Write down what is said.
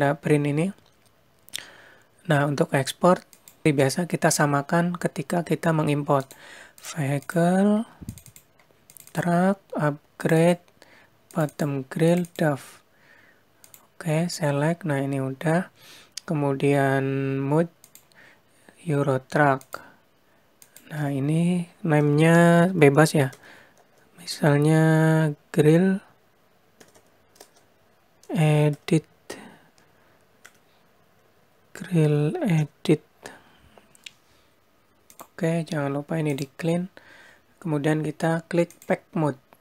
print ini. Nah, untuk ekspor biasa kita samakan ketika kita mengimport vehicle, truck, upgrade, bottom grill, DAF. Oke, select. Nah, ini udah. Kemudian mode Euro truck. Nah, ini name-nya bebas ya. Misalnya grill, edit, grill edit. Oke, jangan lupa ini di clean. Kemudian kita klik pack mode.